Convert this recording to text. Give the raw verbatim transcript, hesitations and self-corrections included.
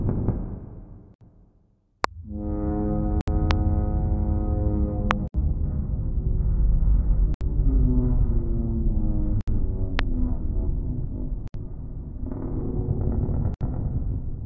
(no speech)